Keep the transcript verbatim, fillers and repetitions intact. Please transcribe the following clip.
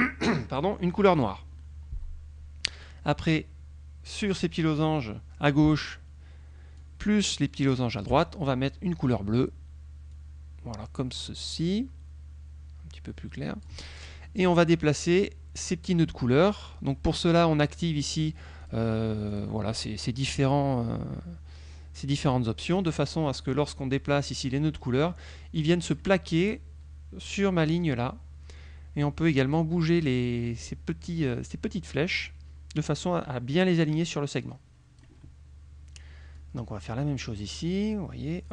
pardon, une couleur noire. Après, sur ces petits losanges à gauche, plus les petits losanges à droite, on va mettre une couleur bleue. Voilà, comme ceci. Un petit peu plus clair. Et on va déplacer ces petits nœuds de couleur. Donc pour cela, on active ici euh, voilà, ces, ces, différents, euh, ces différentes options, de façon à ce que lorsqu'on déplace ici les nœuds de couleur, ils viennent se plaquer sur ma ligne là. Et on peut également bouger les, ces, petits, euh, ces petites flèches de façon à, à bien les aligner sur le segment. Donc on va faire la même chose ici, vous voyez.